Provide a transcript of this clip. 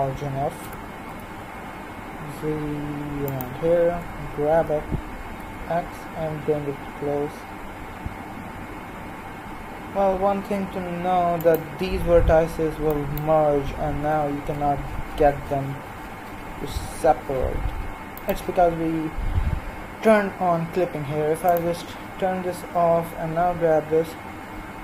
large enough. Z around here, grab it. X, and bring it close. Well, one thing to know that these vertices will merge and now you cannot get them to separate. It's because we turned on clipping here. If I just turn this off and now grab this,